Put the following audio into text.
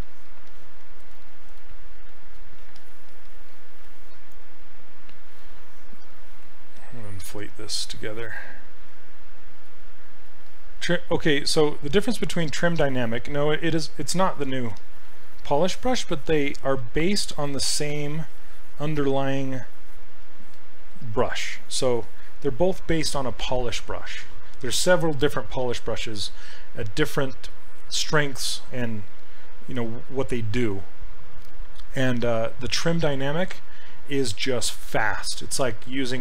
I'll inflate this together. Okay, so the difference between Trim Dynamic, no, it's not the new polish brush, but they are based on the same underlying brush. So they're both based on a polish brush. There's several different polish brushes at different strengths and what they do. And the Trim Dynamic is just fast. It's like using